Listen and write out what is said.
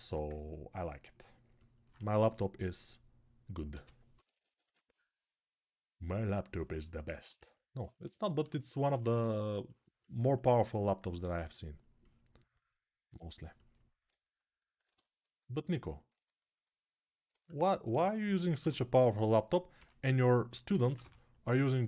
So I like it. My laptop is good. My laptop is the best. No, it's not, but it's one of the more powerful laptops that I have seen. Mostly. But Nico, why are you using such a powerful laptop and your students are using